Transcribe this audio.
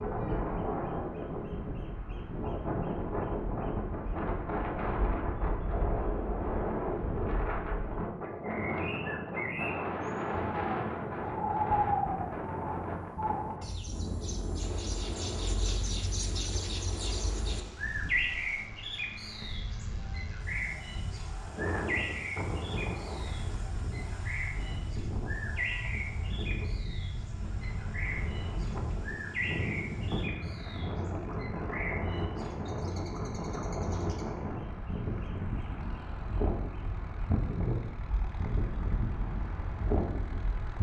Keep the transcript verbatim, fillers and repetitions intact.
(no speech)